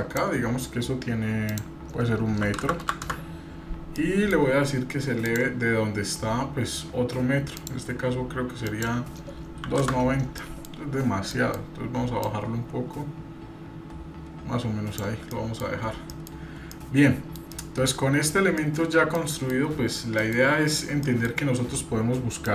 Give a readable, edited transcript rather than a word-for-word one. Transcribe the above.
acá, digamos que eso puede ser 1 metro. Y le voy a decir que se eleve de donde está pues otro metro. En este caso creo que sería 2,90. Es demasiado, entonces vamos a bajarlo un poco, más o menos ahí lo vamos a dejar. Bien, entonces con este elemento ya construido, pues la idea es entender que nosotros podemos buscar